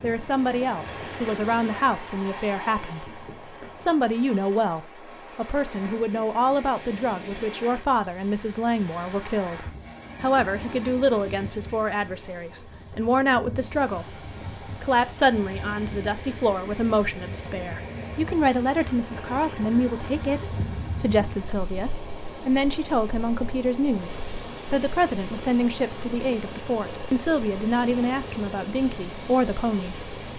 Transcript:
There is somebody else, who was around the house when the affair happened. Somebody you know well. A person who would know all about the drug with which your father and Mrs. Langmore were killed." However, he could do little against his four adversaries, and, worn out with the struggle, collapsed suddenly on to the dusty floor with a motion of despair. "You can write a letter to Mrs. Carleton, and we will take it," suggested Sylvia, and then she told him Uncle Peter's news that the President was sending ships to the aid of the fort, and Sylvia did not even ask him about Dinkie or the ponies.